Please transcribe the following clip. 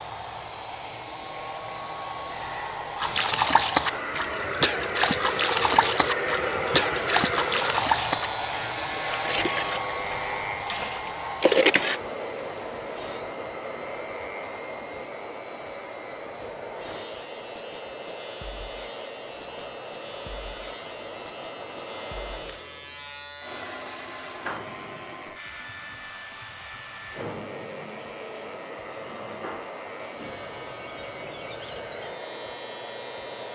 (no speech)